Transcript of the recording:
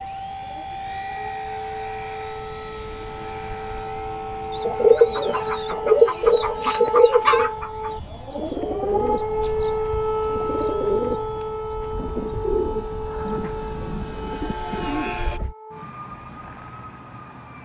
(no speech)